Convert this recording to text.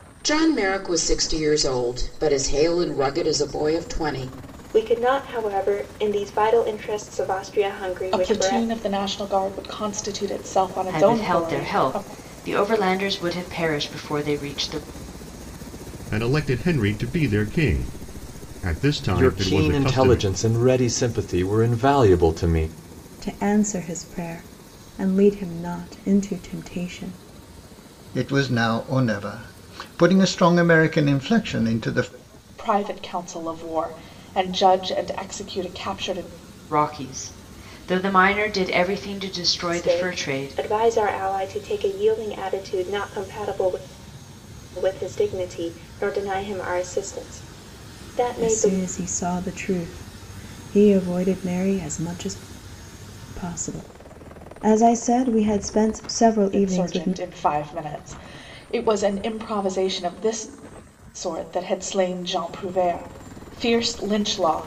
John Merrick was 60 years old, but as hale and rugged as a boy of 20. We could not, however, in these vital interests of Austria-Hungary, which were... A platoon of the National Guard would constitute itself on its own... Had withheld their help, the overlanders would have perished before they reached the... And elected Henry to be their king. At this time, your keen intelligence and ready sympathy were invaluable to me. To answer his prayer, and lead him not into temptation. It was now or never, putting a strong American inflection into the private council of war, and judge and execute a captured Rockies. Though the miner did everything to destroy the fur trade, advise our ally to take a yielding attitude not compatible with his dignity, nor deny him our assistance. That made as soon as he saw the truth, he avoided Mary as much as possible. As I said, we had spent several evenings with in 5 minutes. It was an improvisation of this sort that had slain Jean Prouvaire. Fierce lynch law